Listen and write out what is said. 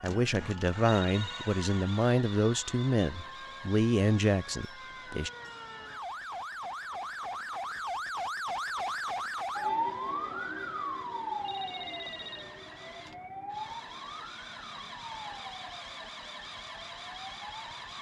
I wish I could divine what is in the mind of those two men, Lee and Jackson.